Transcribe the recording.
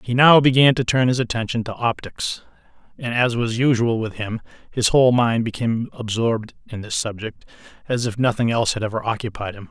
He now began to turn his attention to optics, and as was usual with him, his whole mind became absorbed in this subject, as if nothing else had ever occupied him.